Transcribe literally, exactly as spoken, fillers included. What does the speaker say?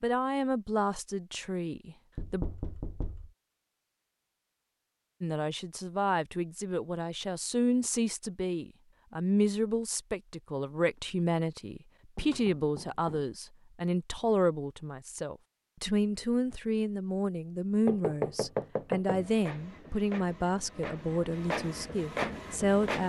But I am a blasted tree. The that I should survive to exhibit what I shall soon cease to be, a miserable spectacle of wrecked humanity, pitiable to others and intolerable to myself. Between two and three in the morning the moon rose, and I then, putting my basket aboard a little skiff, sailed out